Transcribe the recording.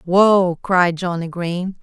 "Whoa!" cried Johnny Green.